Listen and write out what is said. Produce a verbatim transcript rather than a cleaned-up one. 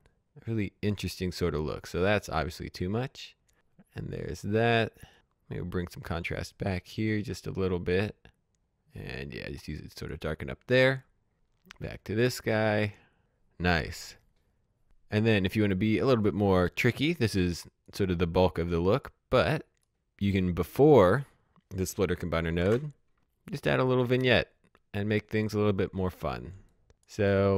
really interesting sort of look. So that's obviously too much. And there's that. Maybe bring some contrast back here just a little bit. And yeah, just use it to sort of darken up there. Back to this guy. Nice. And then if you want to be a little bit more tricky, this is sort of the bulk of the look, but you can, before the splitter combiner node, just add a little vignette and make things a little bit more fun. So